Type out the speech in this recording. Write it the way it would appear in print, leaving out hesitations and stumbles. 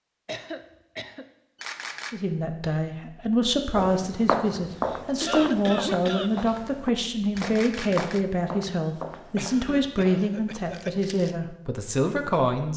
him that day, and was surprised at his visit, and still more so when the doctor questioned him very carefully about his health, listened to his breathing and tapped at his liver. But the silver coins